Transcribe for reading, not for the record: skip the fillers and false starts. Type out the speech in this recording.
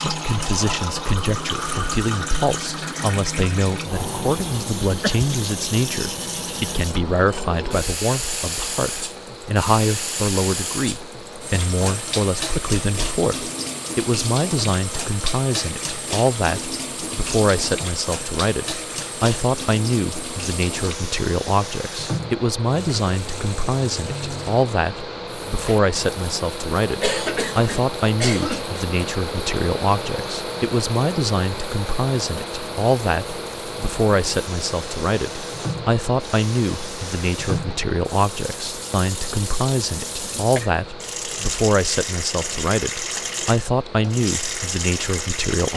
What can physicians conjecture from feeling the pulse, unless they know that according as the blood changes its nature, it can be rarefied by the warmth of the heart, in a higher or lower degree, and more or less quickly than before. It was my design to comprise in it all that, before I set myself to write it, I thought I knew of the nature of material objects. It was my design to comprise in it all that, before I set myself to write it, I thought I knew of the nature of material objects. It was my design to comprise in it all that, before I set myself to write it, I thought I knew of the nature of material objects. Designed to comprise in it all that, before I set myself to write it, I thought I knew of the nature of material